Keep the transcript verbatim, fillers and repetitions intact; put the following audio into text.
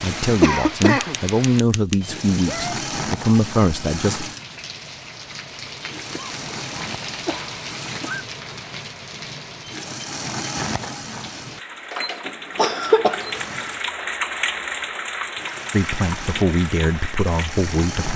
I tell you, Watson, I've only known her these few weeks, but from the first I just... pre-planned before we dared to put our whole weight upon